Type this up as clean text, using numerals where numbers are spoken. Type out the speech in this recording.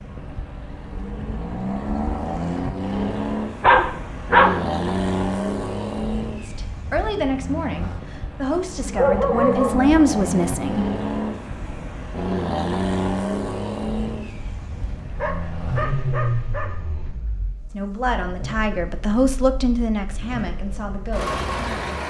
Early the next morning, the host discovered that one of his lambs was missing. No blood on the tiger, but the host looked into the next hammock and saw the goat.